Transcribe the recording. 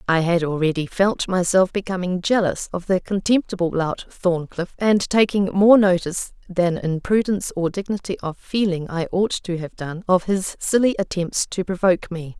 I had already felt myself becoming jealous of the contemptible lout Thorncliffe, and taking more notice than in prudence or dignity of feeling I ought to have done of his silly attempts to provoke me.